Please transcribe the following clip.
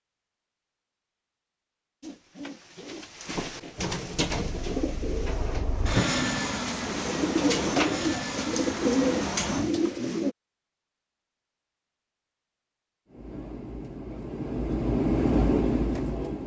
(no speech)